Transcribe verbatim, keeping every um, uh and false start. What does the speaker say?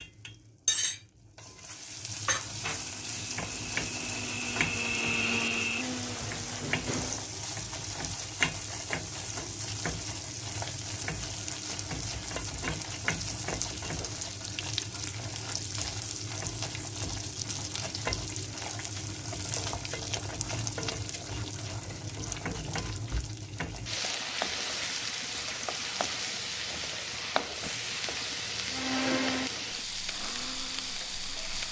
(no speech)